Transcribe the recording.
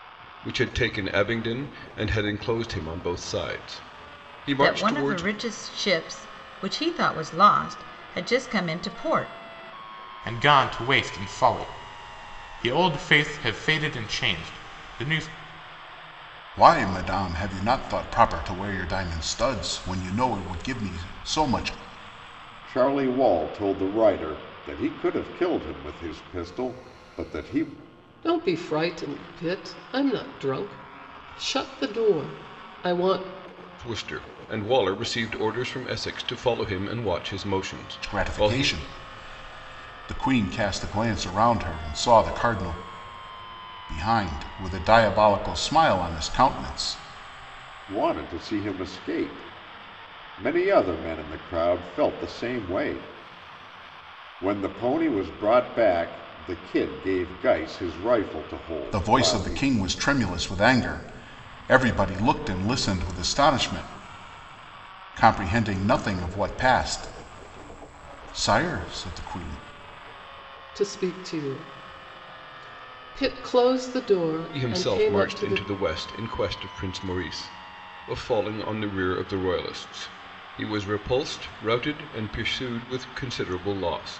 which had taken Abingdon and had enclosed him on both sides. He marched that one of the richest ships, which he thought was lost, had just come into port, and gone to waste and folly. The old faiths have faded and changed. The new... Why, madame, have you not thought proper to wear your diamond studs, when you know it would give me so much? Charlie Wall told the rider that he could have killed him with his pistol, but that he... Don't be frightened, Pitt. I'm not drunk. Shut the door. I want... Worcester, and Waller received orders from Essex to follow him and watch his motions. Gratification. The Queen cast a glance around her and saw the Cardinal behind, with a diabolical smile on his countenance. Wanted to see him escape. Many other men in the crowd felt the same way. When the pony was brought back, the Kid gave Geiss his rifle to hold. The voice of the king was tremulous with anger. Everybody looked and listened with astonishment, comprehending nothing of what passed. "Sire," said the Queen. "To speak to you." Pitt closed the door. He himself marched into the west in quest of Prince Maurice, of falling on the rear of the royalists. He was repulsed, routed, and pursued with considerable loss.